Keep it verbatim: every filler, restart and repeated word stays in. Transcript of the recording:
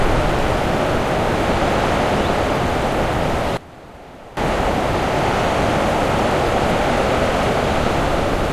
(no speech)